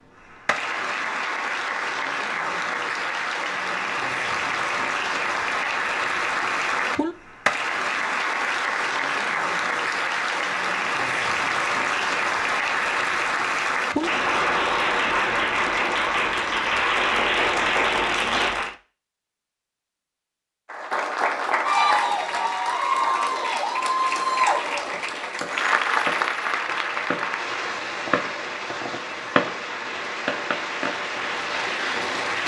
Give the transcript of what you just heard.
Pull. Pull.